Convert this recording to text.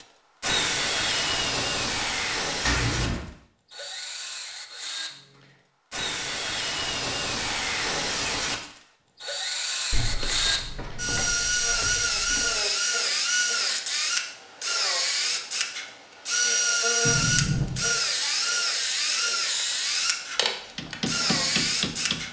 (no speech)